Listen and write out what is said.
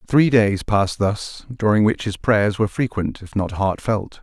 3 days passed thus, during which his prayers were frequent, if not heartfelt.